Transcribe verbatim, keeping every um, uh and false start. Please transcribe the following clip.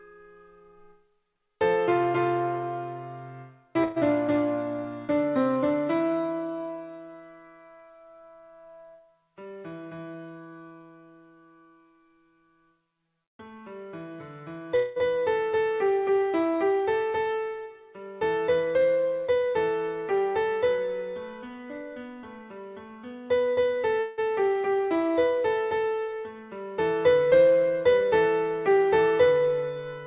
(no speech)